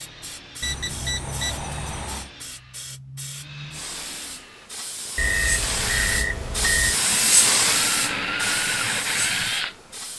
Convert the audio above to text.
(no speech)